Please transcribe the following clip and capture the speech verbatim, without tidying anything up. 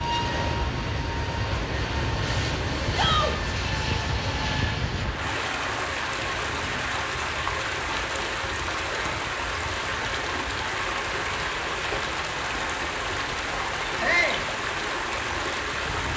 Hey!